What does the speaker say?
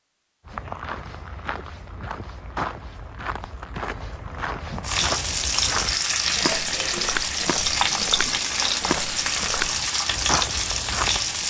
(no speech)